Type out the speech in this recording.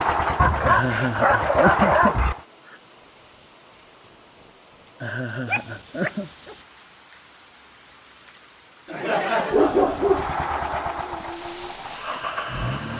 (no speech)